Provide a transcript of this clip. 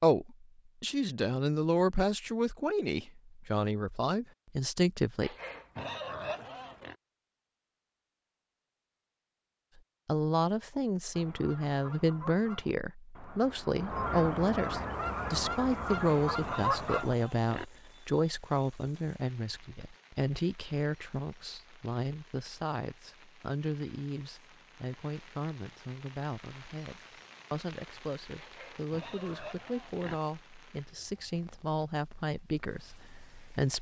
"Oh, she's down in the lower pasture with Queenie," Johnny replied instinctively. A lot of things seem to have been burned here, mostly old letters. Despite the rolls of dust that lay about, Joyce crawled under and rescued it. Antique hair trunks lined the sides, under the eaves, and quaint garments hung about on the head. It wasn't explosive. The liquid was quickly poured off into 16 small half-pint beakers and